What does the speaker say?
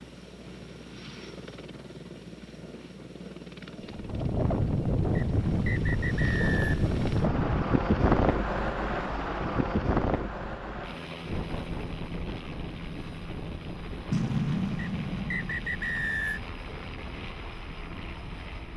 (no speech)